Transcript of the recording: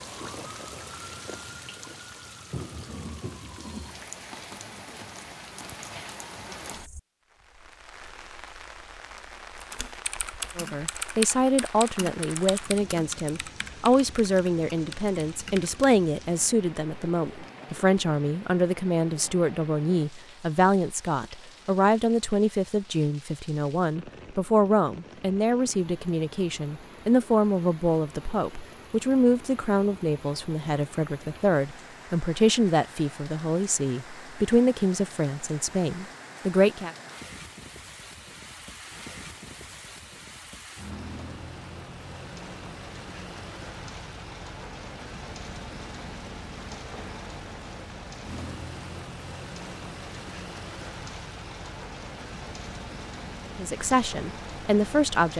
They sided alternately with and against him, always preserving their independence and displaying it as suited them at the moment. The French army, under the command of Stuart d'Aubigny, a valiant Scot, arrived on the 25th of June, 1501, before Rome, and there received a communication in the form of a bull of the Pope, which removed the crown of Naples from the head of Frederick III, and partitioned that fief of the Holy See between the kings of France and Spain. The great capital his accession, and the first object